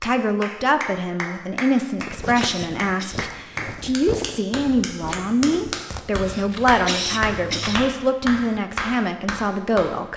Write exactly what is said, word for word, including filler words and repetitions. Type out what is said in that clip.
Tiger looked up at him with an innocent expression and asked, "Do you see any blood on me?" There was no blood on the tiger, but the host looked into the next hammock and saw the goat all